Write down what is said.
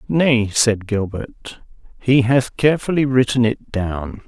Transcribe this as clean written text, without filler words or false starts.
"Nay," said Gilbert, "he hath carefully written it down."